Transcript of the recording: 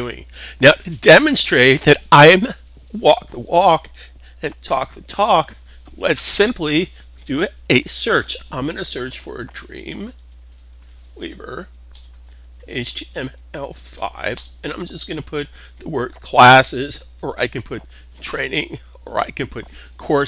doing. Now, to demonstrate that I'm walk the walk and talk the talk, let's simply do a search. I'm going to search for Dreamweaver HTML5, and I'm just going to put the word classes, or I can put training, or I can put course